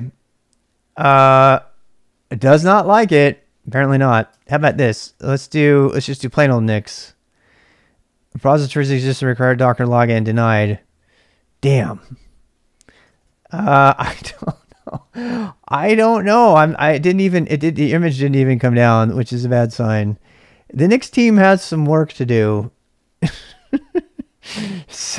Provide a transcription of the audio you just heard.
Does not like it. Apparently not. How about this? Let's just do plain old Nix. Repositories exist and required Docker login denied. Damn. I don't know. The image didn't even come down, which is a bad sign. The Nix team has some work to do.